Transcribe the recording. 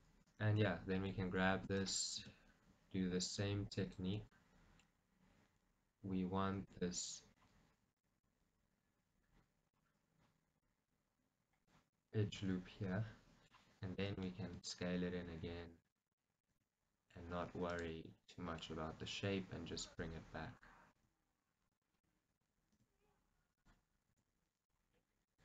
And yeah, then we can grab this, do the same technique. We want this edge loop here, and then we can scale it in again and not worry too much about the shape and just bring it back.